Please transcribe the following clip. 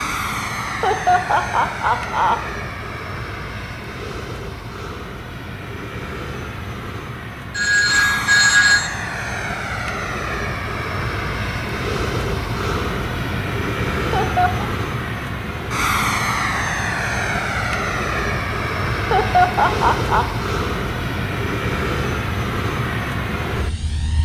(no speech)